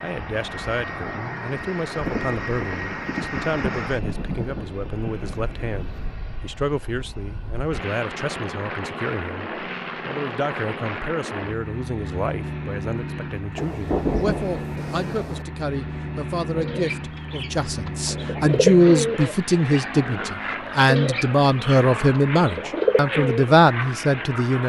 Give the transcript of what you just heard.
I had dashed aside the curtain, and I threw myself upon the burglar, just in time to prevent his picking up his weapon with his left hand. He struggled fiercely, and I was glad of Tressman's help in securing him, although his doctor had come perilously near to losing his life by his unexpected intrusion. Wherefore, I purpose to carry her father a gift of jacinths and jewels befitting his dignity, and demand her of him in marriage. And from the divan he said to the eunuch,